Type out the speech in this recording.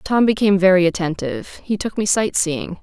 Tom became very attentive. He took me sightseeing.